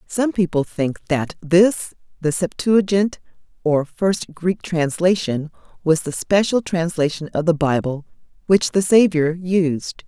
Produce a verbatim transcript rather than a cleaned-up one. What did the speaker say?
Some people think that this, the Septuagint, or First Greek translation, was the special translation of the Bible which the Savior used.